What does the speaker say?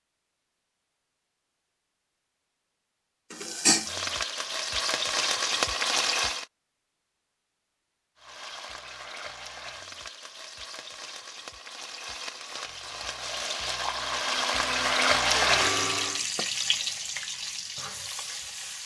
(no speech)